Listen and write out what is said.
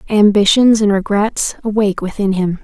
ambitions and regrets awake within him.